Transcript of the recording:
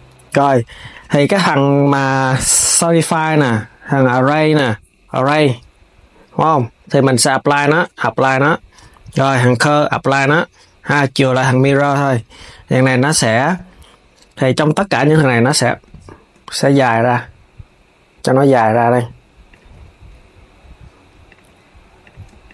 Rồi thì cái thằng mà solidify nè, thằng array nè, array đúng không, thì mình sẽ apply nó. Rồi thằng curve apply nó ha, chừa lại thằng mirror thôi. Thằng này nó sẽ, thì trong tất cả những thằng này nó sẽ dài ra, cho nó dài ra đây.